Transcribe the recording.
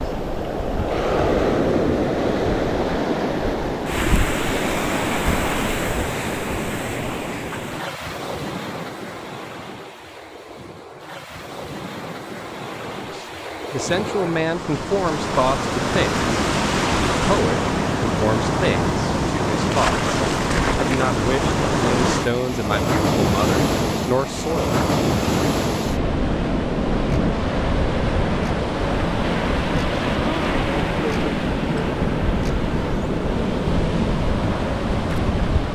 The sensual man conforms thoughts to things. The poet conforms things to his thoughts. I do not wish to fling stones at my beautiful mother, nor soil her.